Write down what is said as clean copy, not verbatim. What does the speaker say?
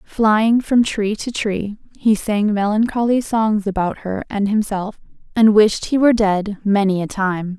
Flying from tree to tree, he sang melancholy songs about her and himself, and wished he were dead many a time.